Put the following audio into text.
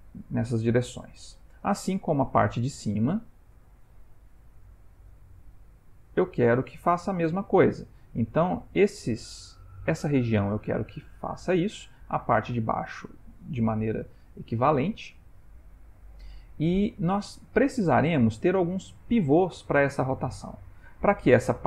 nessas direções. Assim como a parte de cima, eu quero que faça a mesma coisa. Então, essa região eu quero que faça isso, a parte de baixo de maneira equivalente. E nós precisaremos ter alguns pivôs para essa rotação. Para que essa